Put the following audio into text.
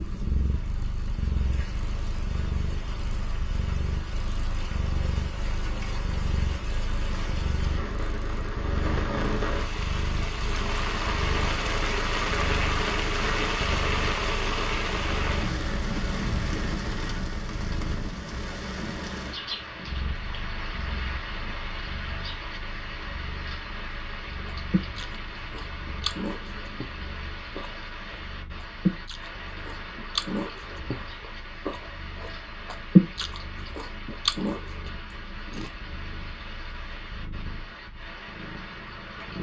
(no speech)